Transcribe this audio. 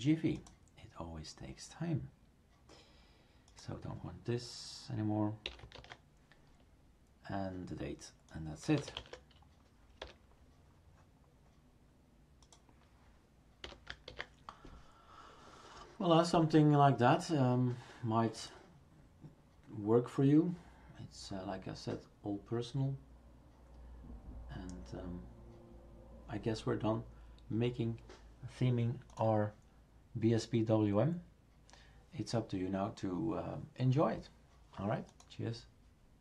jiffy. It always takes time. So don't want this anymore. And the date, and that's it. Well, something like that might work for you. It's like I said, all personal. And I guess we're done making, theming our BSPWM. It's up to you now to enjoy it. All right, cheers.